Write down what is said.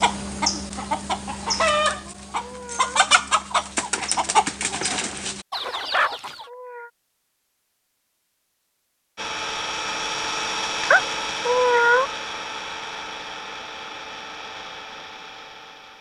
(no speech)